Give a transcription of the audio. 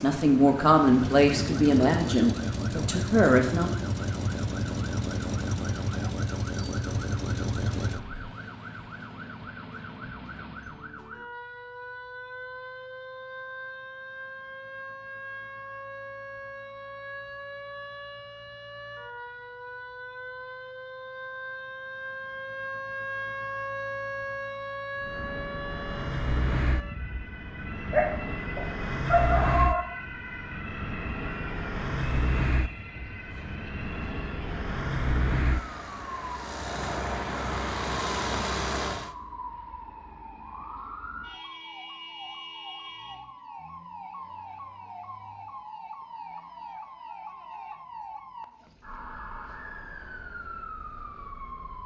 Nothing more commonplace could be imagined, but to her, if not...